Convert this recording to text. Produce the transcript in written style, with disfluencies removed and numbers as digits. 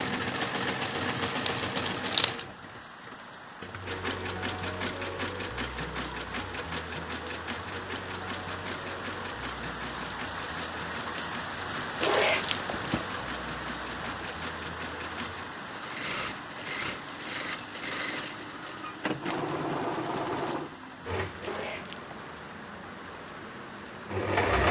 (no speech)